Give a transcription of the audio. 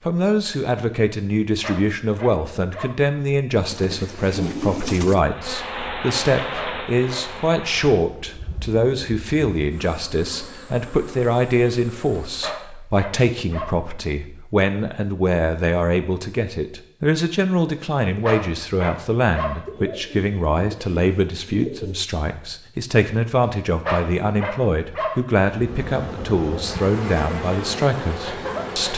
From those who advocate a new distribution of wealth and condemn the injustice of present property rights, the step is quite short to those who feel the injustice and put their ideas in force by taking property when and where they are able to get it. There is a general decline in wages throughout the land, which, giving rise to labour disputes and strikes, is taken advantage of by the unemployed, who gladly pick up the tools thrown down by the strikers.